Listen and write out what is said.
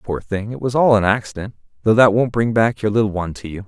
Poor thing, it was all an accident, though that won't bring back your little one to you.